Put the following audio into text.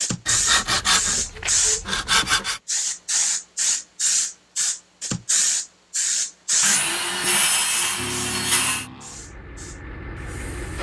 (no speech)